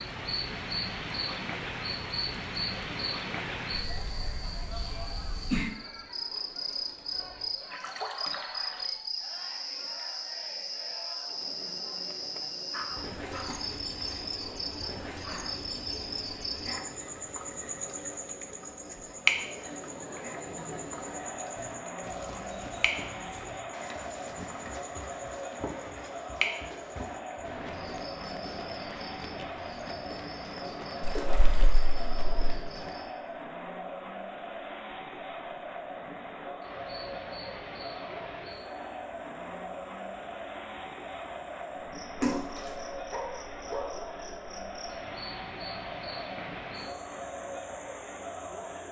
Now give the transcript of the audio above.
(no speech)